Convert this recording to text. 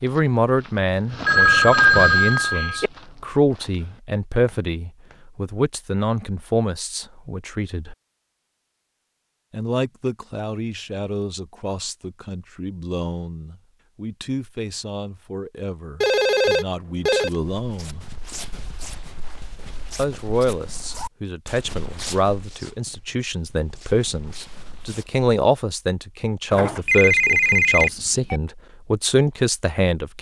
Every moderate man was shocked by the insolence, cruelty, and perfidy with which the nonconformists were treated. And like the cloudy shadows across the country blown, we two face on forever, but not we two alone. Those royalists, whose attachment was rather to institutions than to persons, to the kingly office than to King Charles I or King Charles II, would soon kiss the hand of